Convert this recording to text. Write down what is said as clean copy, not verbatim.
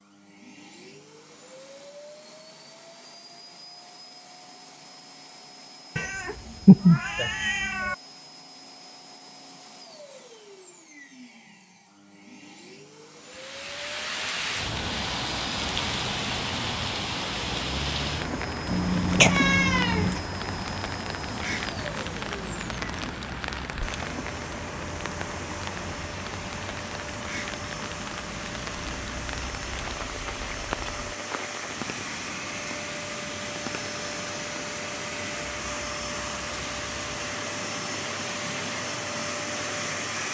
(no speech)